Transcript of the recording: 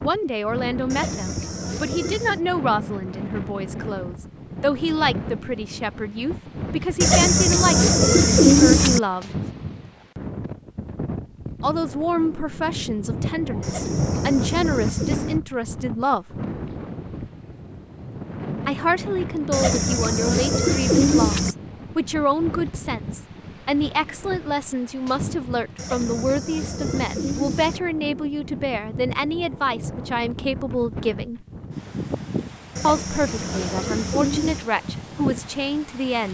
One day Orlando met them, but he did not know Rosalind in her boy's clothes, though he liked the pretty shepherd youth, because he fancied a likeness to her he loved. All those warm professions of tenderness and generous disinterested love. I heartily condole with you on your late grievous loss, which your own good sense, and the excellent lessons you must have learnt from the worthiest of men, will better enable you to bear than any advice which I am capable of giving. Calls perfectly that unfortunate wretch who was chained to the end